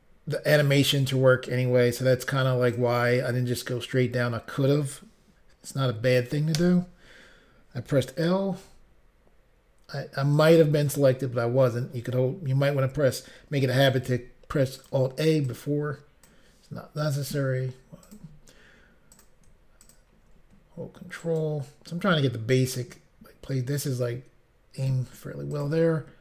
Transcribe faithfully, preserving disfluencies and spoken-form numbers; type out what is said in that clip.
the animation to work anyway, so that's kind of like why I didn't just go straight down. I could have. It's not a bad thing to do. I pressed L. I, I might have been selected, but I wasn't. You could hold. You might want to press, make it a habit to press Alt A before. It's not necessary. Hold Control. So I'm trying to get the basic like play. This is like aim fairly well there.